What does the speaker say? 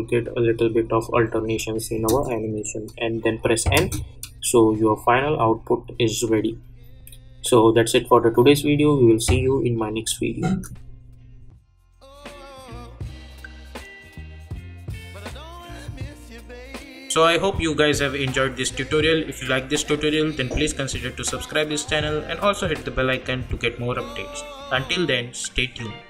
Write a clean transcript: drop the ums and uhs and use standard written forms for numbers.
get a little bit of alternations in our animation, and then press N. So your final output is ready. So that's it for today's video. We will see you in my next video. So I hope you guys have enjoyed this tutorial. If you like this tutorial, then please consider to subscribe this channel and also hit the bell icon to get more updates. Until then, stay tuned.